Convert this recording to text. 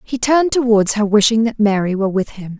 He turned towards her, wishing that Mary were with him.